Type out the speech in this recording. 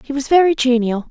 He was very genial.